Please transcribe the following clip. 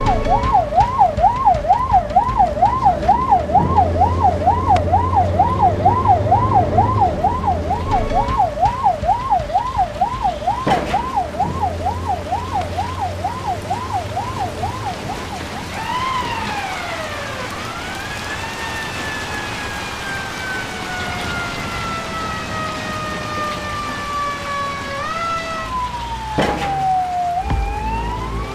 (no speech)